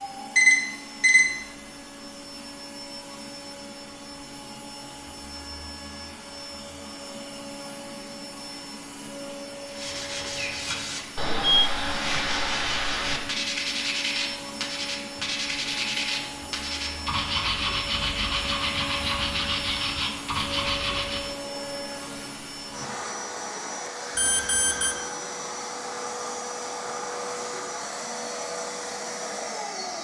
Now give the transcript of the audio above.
(no speech)